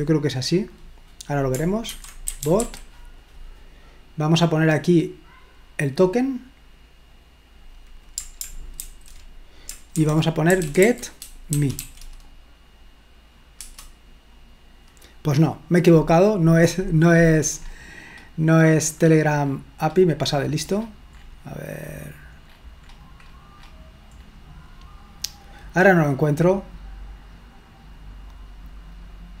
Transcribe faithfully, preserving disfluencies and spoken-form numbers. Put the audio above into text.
Yo creo que es así. Ahora lo veremos. Bot. Vamos a poner aquí el token. Y vamos a poner get me. Pues no, me he equivocado. No es, no es, no es Telegram A P I. Me he pasado de listo. A ver. Ahora no lo encuentro.